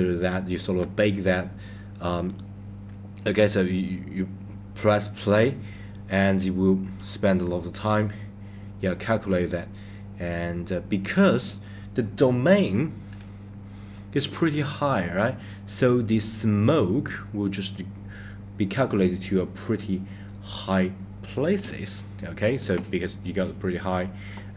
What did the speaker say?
that, you sort of bake that. Okay, so you press play, and you will spend a lot of time, calculate that. And because the domain is pretty high, right? So the smoke will just be calculated to a pretty high places. Okay, so because you got pretty high